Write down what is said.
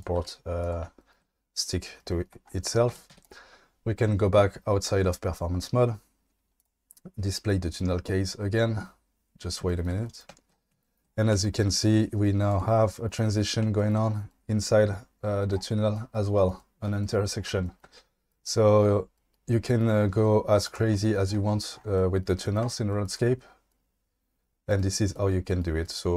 port stick to itself. We can go back outside of performance mode, display the tunnel case again, just wait a minute. And as you can see, we now have a transition going on inside the tunnel as well, an intersection. So you can go as crazy as you want with the tunnels in RuneScape, and this is how you can do it. So